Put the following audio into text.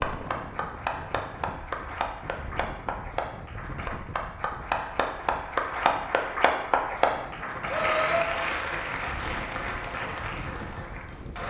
(no speech)